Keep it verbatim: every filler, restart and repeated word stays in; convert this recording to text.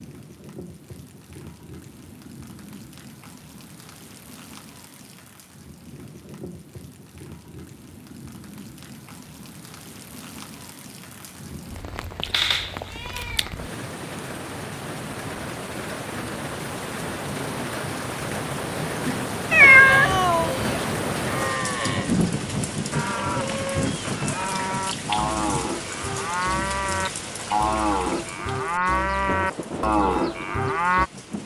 (no speech)